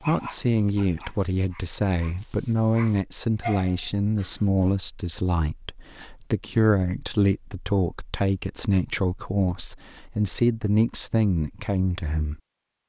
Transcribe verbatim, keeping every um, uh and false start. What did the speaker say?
not seeing yet what he had to say, but knowing that scintillation the smallest is light, the curate let the talk take its natural course, and said the next thing that came to him.